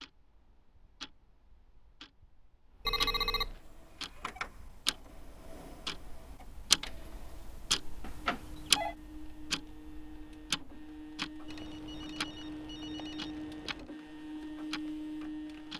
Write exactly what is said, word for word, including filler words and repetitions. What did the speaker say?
(no speech)